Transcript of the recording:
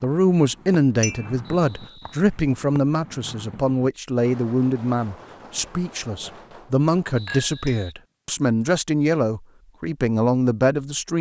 The room was inundated with blood, dripping from the mattresses upon which lay the wounded man. Speechless, the monk had disappeared. Men dressed in yellow, creeping along the bed of the stream.